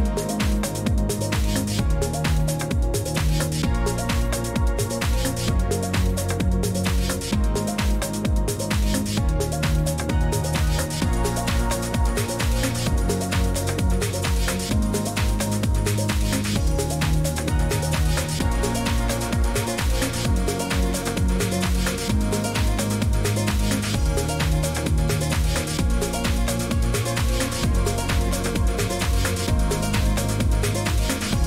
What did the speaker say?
(no speech)